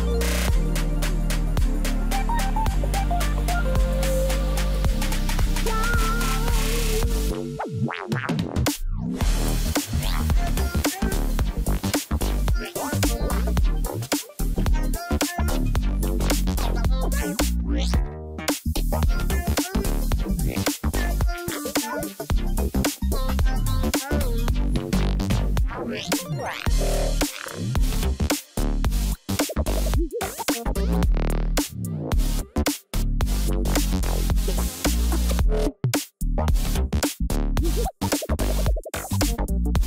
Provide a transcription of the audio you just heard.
(no speech)